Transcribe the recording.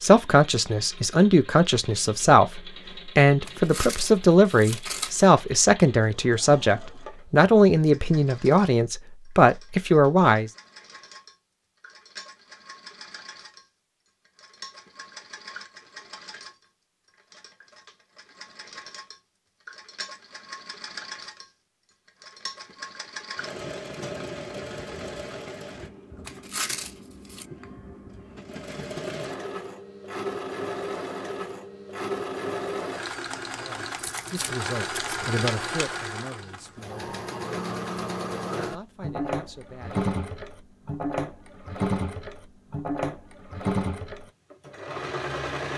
Self-consciousness is undue consciousness of self, and for the purpose of delivery, self is secondary to your subject, not only in the opinion of the audience, but, if you are wise, This result at about a foot of another is I will not find it half so bad.